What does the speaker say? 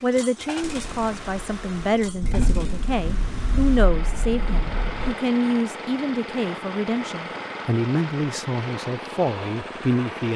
Whether the change was caused by something better than physical decay, who knows save him, who can use even decay for redemption. And he mentally saw himself falling beneath the